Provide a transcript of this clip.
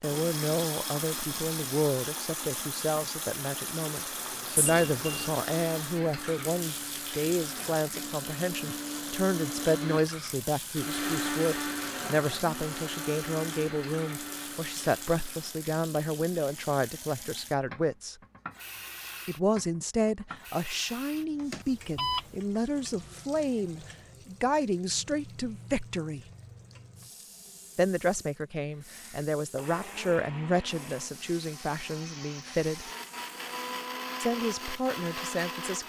There were no other people in the world except their two selves at that magic moment, so neither of them saw Anne, who, after one dazed glance of comprehension, turned and sped noiselessly back through the spruce wood, never stopping till she gained her own gable room, where she sat breathlessly down by her window and tried to collect her scattered wits. It was, instead, a shining beacon in letters of flame, guiding straight to victory. Then the dressmaker came, and there was the rapture and wretchedness of choosing fashions and being fitted. Send his partner to San Francisco